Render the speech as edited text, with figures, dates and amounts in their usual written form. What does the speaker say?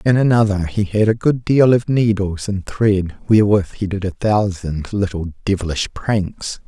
In another he had a good deal of needles and thread, wherewith he did 1,000 little devilish pranks.